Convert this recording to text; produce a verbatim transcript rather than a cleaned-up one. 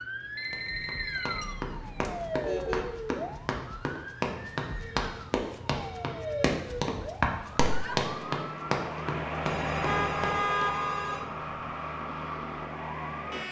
(no speech)